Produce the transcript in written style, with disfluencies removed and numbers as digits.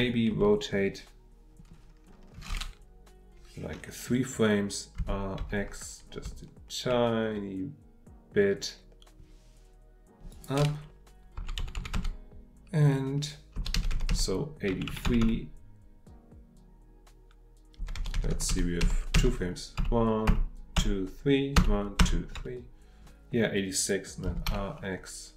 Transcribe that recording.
maybe rotate like 3 frames RX just a tiny bit up, and so 83. Let's see, we have 2 frames. 1, 2, 3, 1, 2, 3. Yeah, 86, and then RX